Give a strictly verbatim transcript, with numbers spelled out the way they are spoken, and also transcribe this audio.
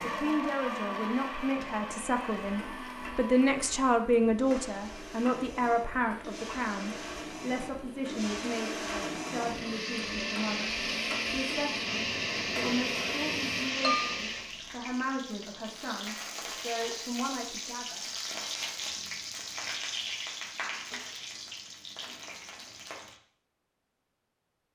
The Queen Dowager would not permit her to suckle him, but the next child being a daughter, and not the heir apparent of the crown, less opposition was made to her discharging the duty of the mother. The necessity for the most important consideration for her management of her son, though from what I could gather,